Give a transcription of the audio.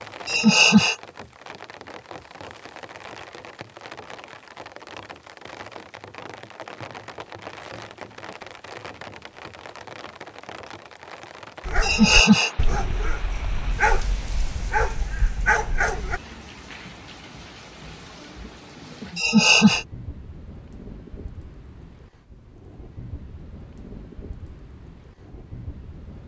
(no speech)